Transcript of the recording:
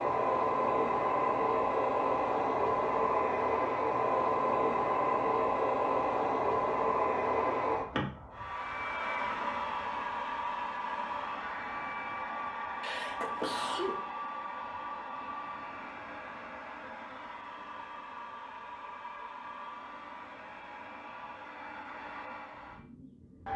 (no speech)